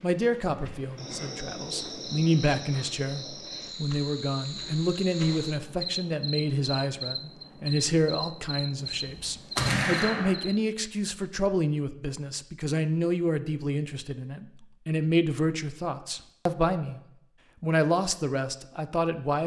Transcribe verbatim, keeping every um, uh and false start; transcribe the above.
"My dear Copperfield," said Traddles, leaning back in his chair when they were gone, and looking at me with an affection that made his eyes red, and his hair all kinds of shapes. "I don't make any excuse for troubling you with business, because I know you are deeply interested in it, and it may divert your thoughts. Have by me. When I lost the rest, I thought it wise